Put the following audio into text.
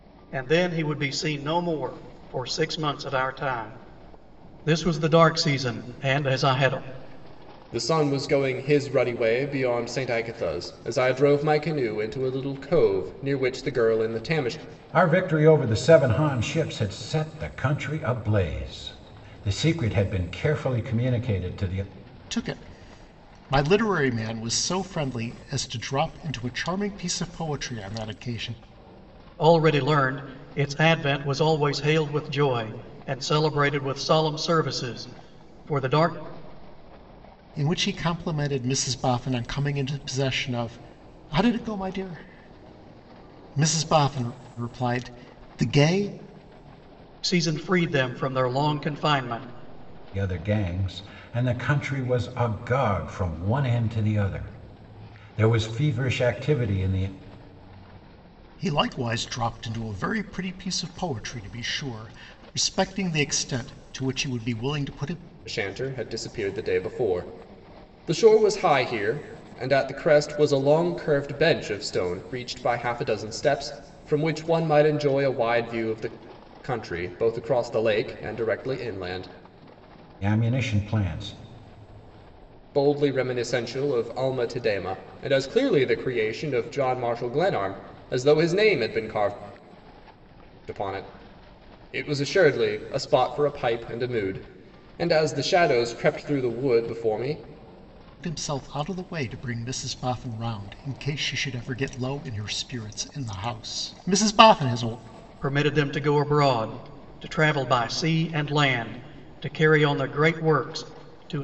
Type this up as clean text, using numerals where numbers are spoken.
and then he would be seen no more for 6 months of our time. This was the dark season, and as I had... The sun was going his ruddy way beyond St. Agatha's as I drove my canoe into a little cove near which the girl in the Tamish... Our victory over the 7 Han ships had set the country ablaze. The secret had been carefully communicated to the... Took it. My literary man was so friendly as to drop into a charming piece of poetry on that occasion. Already learned, its advent was always hailed with joy and celebrated with solemn services for the dark... in which he complimented Mrs. Boffin on coming into possession of... How did it go, my dear? Mrs. Boffin replied, the gay... Season freed them from their long confinement. The other gangs, and the country was agog from one end to the other. There was feverish activity in the... He likewise dropped into a very pretty piece of poetry, to be sure, respecting the extent to which he would be willing to put it... The chanter had disappeared the day before. The shore was high here, and at the crest was a long curved bench of stone reached by 6 steps, from which one might enjoy a wide view of the country, both across the lake and directly inland. Ammunition plants. Boldly reminiscential of Alma Tadema, and as clearly the creation of John Marshall Glenarm, as though his name had been carved upon it. It was assuredly a spot for a pipe and a mood, and as the shadows crept through the wood before me, himself out of the way to bring Mrs. Boffin round, in case she should ever get low in her spirits in the house. Mrs. Boffin has permitted them to go abroad, to travel by sea and land, to carry on their great works